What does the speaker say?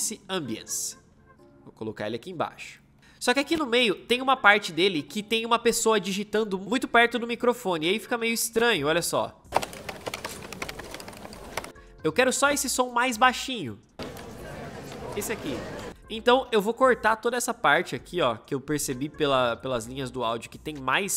Ambience. Vou colocar ele aqui embaixo. Só que aqui no meio tem uma parte dele que tem uma pessoa digitando muito perto do microfone. E aí fica meio estranho, olha só. Eu quero só esse som mais baixinho. Esse aqui. Então eu vou cortar toda essa parte aqui, ó, que eu percebi pelas linhas do áudio que tem mais